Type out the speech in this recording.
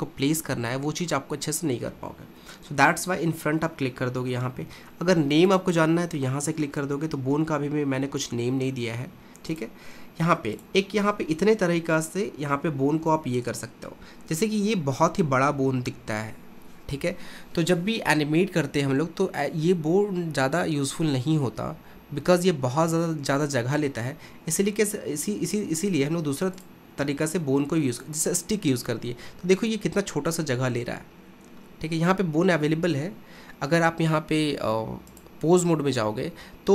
को प्लेस करना है वो चीज़ आपको अच्छे से नहीं कर पाओगे। So that's why in front आप क्लिक कर दोगे यहाँ पे। अगर नेम आपको जानना है तो यहाँ से क्लिक कर दोगे। तो बोन का भी मैंने कुछ नेम नहीं दिया है, ठीक है। यहाँ पे इतने तरीक़ा से यहाँ पे बोन को आप ये कर सकते हो। जैसे कि ये बहुत ही बड़ा बोन दिखता है, ठीक है। तो जब भी एनिमेट करते हैं हम लोग तो ये बोन ज़्यादा यूज़फुल नहीं होता, बिकॉज़ ये बहुत ज़्यादा जगह लेता है। इसीलिए हम लोग दूसरा तरीक़ा से बोन को यूज़, जैसे स्टिक यूज़ कर दिए। तो देखो ये कितना छोटा सा जगह ले रहा है, ठीक है। यहाँ पे बोन अवेलेबल है। अगर आप यहाँ पे पोज मोड में जाओगे तो